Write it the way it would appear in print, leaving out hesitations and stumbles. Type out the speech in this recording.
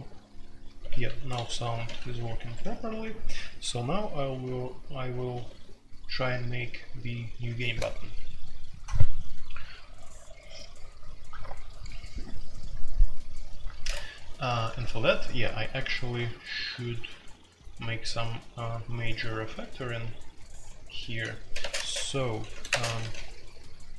Yeah, now sound is working properly. So now I will try and make the new game button. And for that, yeah, I actually should make some major refactoring here. So